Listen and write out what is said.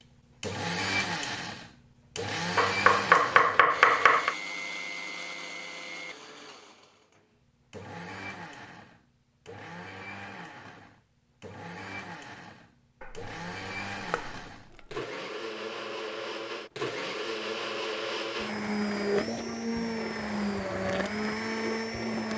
(no speech)